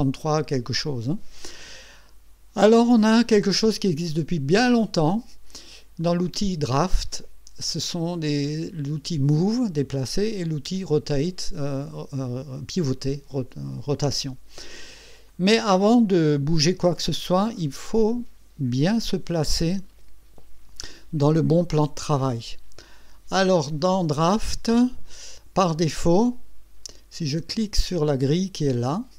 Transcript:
33 quelque chose. Hein. Alors on a quelque chose qui existe depuis bien longtemps dans l'outil Draft. Ce sont l'outil Move, déplacer, et l'outil Rotate, pivoter, rotation. Mais avant de bouger quoi que ce soit, il faut bien se placer dans le bon plan de travail. Alors dans Draft, par défaut, si je clique sur la grille qui est là,